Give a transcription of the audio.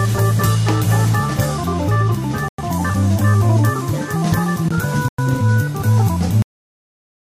(no speech)